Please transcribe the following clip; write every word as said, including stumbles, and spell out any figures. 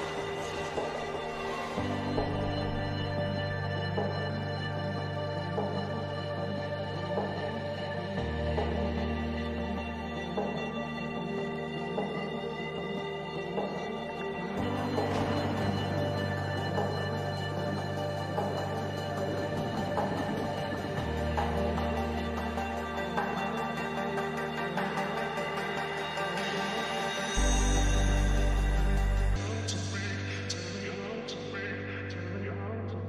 (no speech)